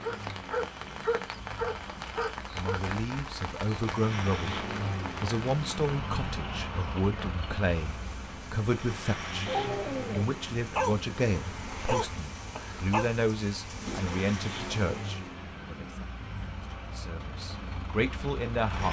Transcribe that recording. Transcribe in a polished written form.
Among the leaves of overgrown rubble was a one-storey cottage of wood and clay, covered with thatch, in which lived Roger Gale, the postman, blew their noses and re-entered the church, where they thanked the minister of the service, grateful in their hearts